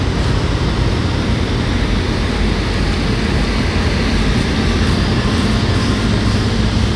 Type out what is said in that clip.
(no speech)